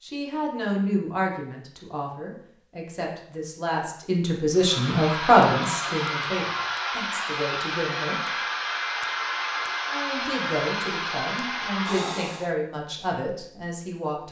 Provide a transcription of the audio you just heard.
She had no new argument to offer, except this last interposition of Providence in her favour. That's the way to win her. I did go to the club, and did think very much of it as he walked